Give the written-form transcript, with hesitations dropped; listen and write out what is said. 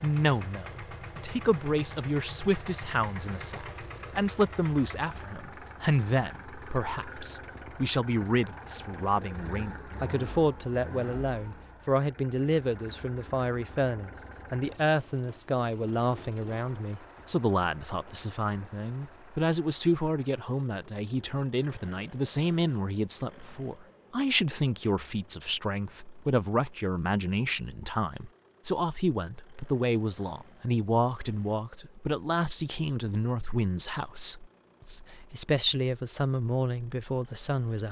No. Take a brace of your swiftest hounds in the saddle and slip them loose after him, and then, perhaps, we shall be rid of this robbing Raynor. I could afford to let well alone, for I had been delivered as from the fiery furnace, and the earth and the sky were laughing around me. So the lad thought this a fine thing, but as it was too far to get home that day, he turned in for the night to the same inn where he had slept before. I should think your feats of strength would have wrecked your imagination in time. So off he went, but the way was long, and he walked and walked, but at last he came to the North Wind's house. Especially of a summer morning before the sun was up.